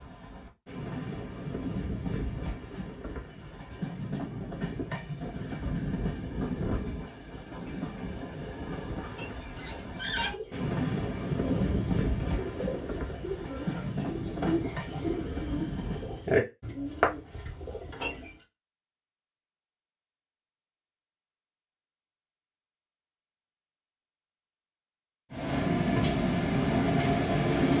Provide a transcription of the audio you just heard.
Right.